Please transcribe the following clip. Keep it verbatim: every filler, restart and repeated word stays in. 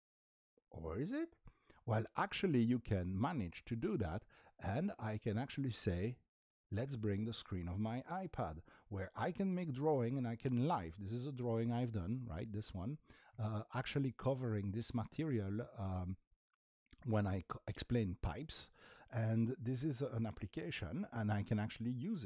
Or is it? Well, actually, you can manage to do that, and I can actually say, let's bring the screen of my iPad, where I can make drawing and I can live. This is a drawing I've done, right? This one, uh, actually covering this material um, when I explain pipes. And this is an application, and I can actually use it.